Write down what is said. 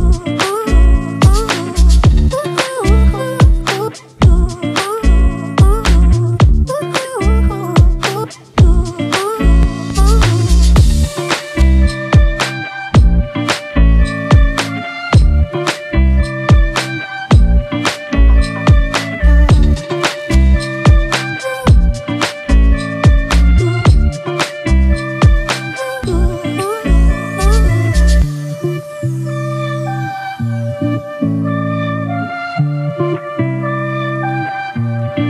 (no speech)